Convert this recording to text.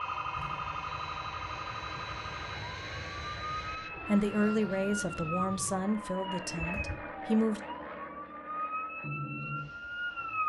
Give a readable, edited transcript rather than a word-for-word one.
and the early rays of the warm sun filled the tent. He moved